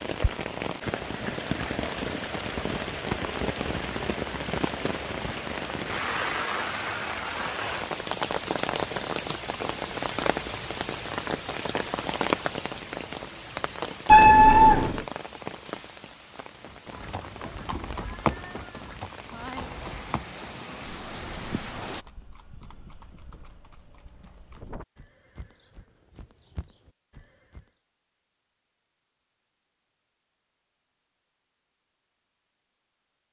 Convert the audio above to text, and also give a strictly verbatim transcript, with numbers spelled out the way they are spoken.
(no speech)